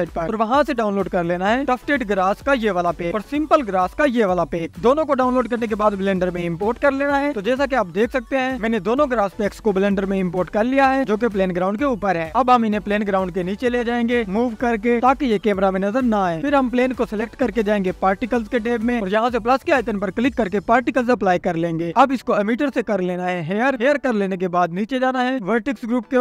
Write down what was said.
और वहाँ से डाउनलोड कर लेना है टफ्टेड ग्रास का ये वाला पैक और सिंपल ग्रास का ये वाला पैक। दोनों को डाउनलोड करने के बाद ब्लेंडर में इंपोर्ट कर लेना है। तो जैसा कि आप देख सकते हैं मैंने दोनों ग्रास पैक्स को ब्लेंडर में इंपोर्ट कर लिया है जो कि प्लेन ग्राउंड के ऊपर है। अब हम इन्हें प्लेन ग्राउंड के नीचे ले जाएंगे मूव करके ताकि ये कैमरा में नजर ना आए। फिर हम प्लेन को सिलेक्ट करके जाएंगे पार्टिकल्स के टैब में और यहाँ से प्लस के आइकन पर क्लिक करके पार्टिकल्स अप्लाई कर लेंगे। अब इसको एमिटर से कर लेना है हेयर कर लेने के बाद नीचे जाना है वर्टेक्स ग्रुप के